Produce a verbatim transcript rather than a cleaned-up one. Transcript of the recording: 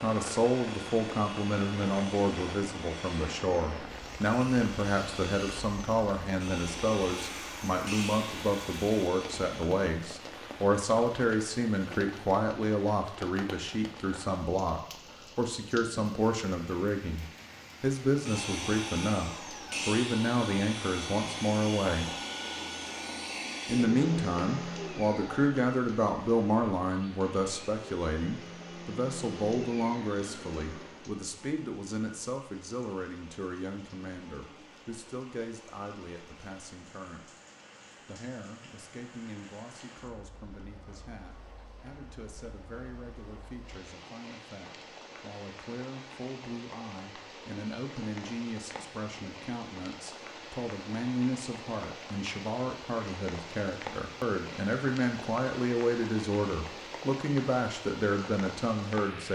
Not a soul of the full complement of men on board were visible from the shore. Now and then perhaps the head of some taller hand than his fellows might loom up above the bulwarks at the waist, or a solitary seaman creep quietly aloft to reeve a sheet through some block, or secure some portion of the rigging. His business was brief enough, for even now the anchor is once more away. In the meantime, while the crew gathered about Bill Marline were thus speculating, the vessel bowled along gracefully, with a speed that was in itself exhilarating to her young commander, who still gazed idly at the passing current. The hair, escaping in glossy curls from beneath his hat, added to a set of very regular features a fine effect, while a clear, full blue eye and an open, ingenuous expression of countenance told of manliness of heart and chivalric hardihood of character. And every man quietly awaited his order, looking abashed that there had been a tongue heard say